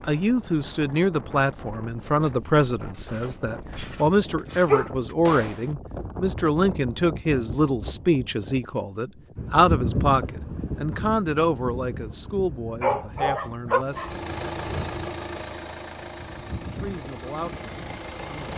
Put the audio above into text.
A youth who stood near the platform in front of the president says that while Mr. Everett was orating, Mr. Lincoln took his little speech, as he called it, out of his pocket and conned it over like a schoolboy with a half-learned lesson. A treasonable outcome.